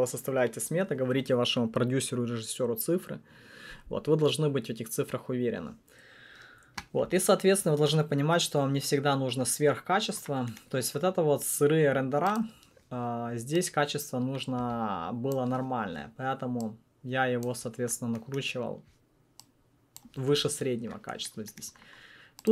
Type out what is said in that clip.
Вы составляете сметы, говорите вашему продюсеру, режиссеру цифры. Вот, вы должны быть в этих цифрах уверены. Вот, и, соответственно, вы должны понимать, что вам не всегда нужно сверхкачество. То есть вот это вот сырые рендера, здесь качество нужно было нормальное. Поэтому я его, соответственно, накручивал выше среднего качества здесь.